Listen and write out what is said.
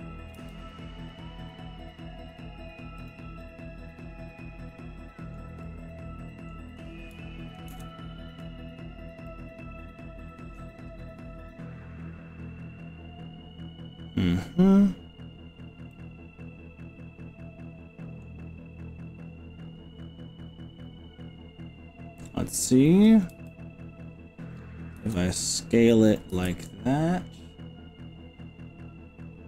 Let's see if I scale it like that.